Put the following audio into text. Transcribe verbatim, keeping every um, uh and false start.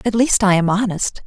At least I am honest.